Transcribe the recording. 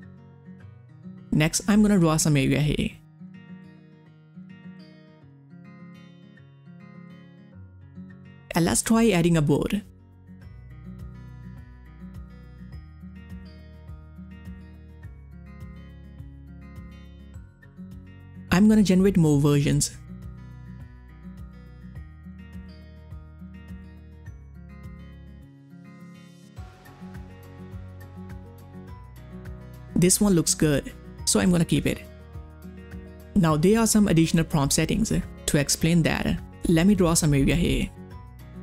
Next, I'm gonna draw some area here. And let's try adding a board. I'm gonna generate more versions. This one looks good, so I'm gonna keep it. Now there are some additional prompt settings. To explain that, let me draw some area here.